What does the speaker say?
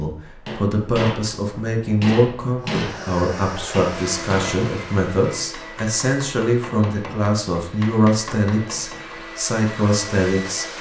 for the purpose of making more concrete our abstract discussion of methods, essentially from the class of neurasthenics, psychoasthenics,